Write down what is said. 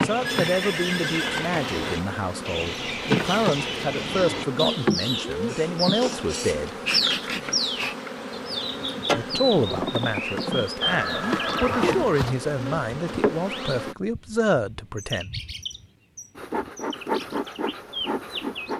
Such had ever been the Duke's magic in the household that Clarence had at first forgotten to mention that anyone else was dead. At all about the matter at first hand, but was sure in his own mind that it was perfectly absurd to pretend.